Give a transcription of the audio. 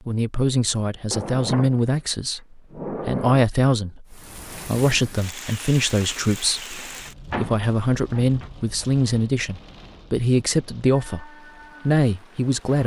when the opposing side has 1,000 men with axes, and I 1,000. I rush at them and finish those troops, if I have 100 men with slings in addition. But he accepted the offer. Nay, he was glad